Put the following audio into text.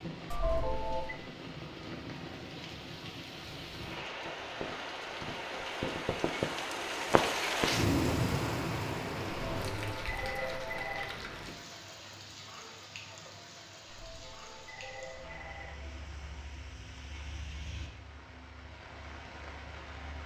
(no speech)